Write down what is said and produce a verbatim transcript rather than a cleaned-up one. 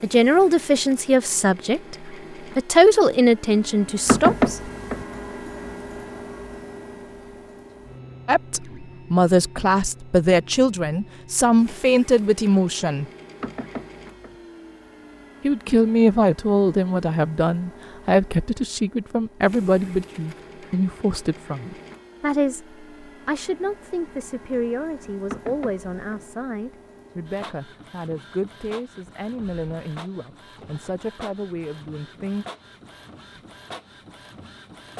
a general deficiency of subject, a total inattention to stops. Apt. Mothers clasped their children, some fainted with emotion. He would kill me if I told him what I have done. I have kept it a secret from everybody but you, and you forced it from me. That is, I should not think the superiority was always on our side. Rebecca had as good taste as any milliner in Europe, and such a clever way of doing things.